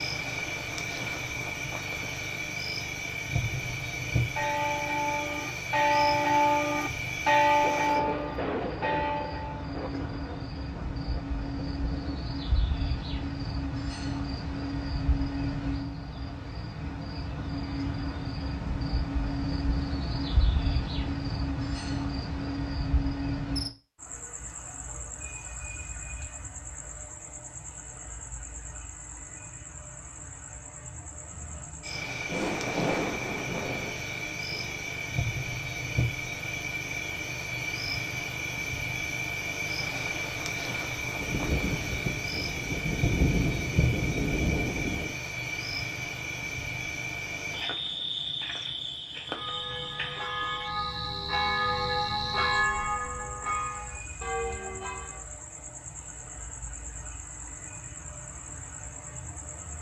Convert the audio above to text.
(no speech)